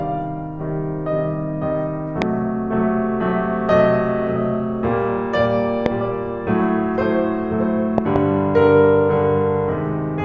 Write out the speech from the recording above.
(no speech)